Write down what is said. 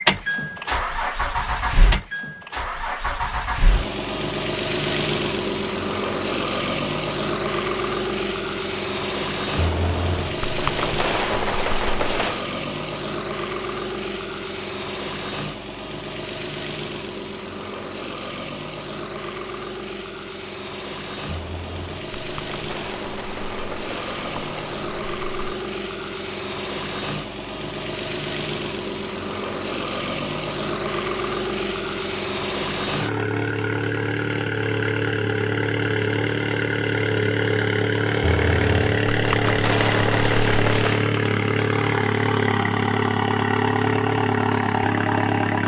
(no speech)